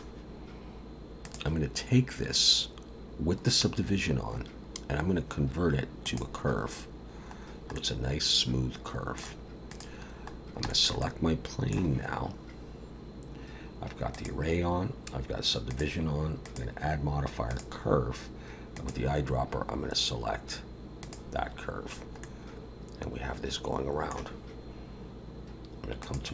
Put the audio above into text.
I'm going to take this with the subdivision on, and I'm going to convert it to a curve. It's a nice smooth curve. I'm going to select my plane now. I've got the array on, I've got subdivision on, I'm going to add modifier curve, and with the eyedropper I'm going to select that curve. And we have this going around. I'm going to come to